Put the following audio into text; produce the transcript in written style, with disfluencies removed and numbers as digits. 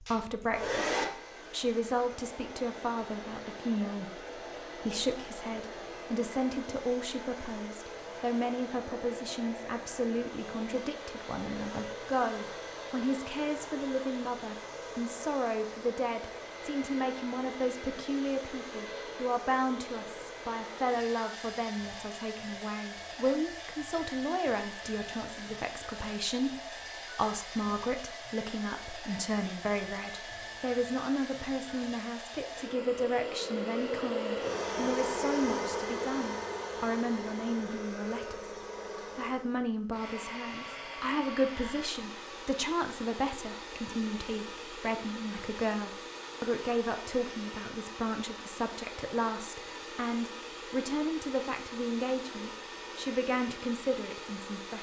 After breakfast, she resolved to speak to her father about the funeral. He shook his head and assented to all she proposed, though many of her propositions absolutely contradicted one another. Go, when his cares for the living mother and sorrow for the dead seemed to make him one of those peculiar people who are bound to us by a fellow love for them that are taken away. "Will you consult a lawyer as to your chances of exculpation?" asked Margaret, looking up and turning very red. "There is not another person in the house fit to give a direction of any kind, and there is so much to be done. I remember your naming him in your letters. I have money in Barbara's hands. I have a good position, the chance of a better," continued he, reddening like a girl. Margaret gave up talking about this branch of the subject at last, and, returning to the fact of the engagement, she began to consider it in some fresh